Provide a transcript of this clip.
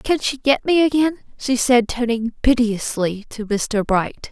"Can she get me again?" she said, turning piteously to Mr. Bright.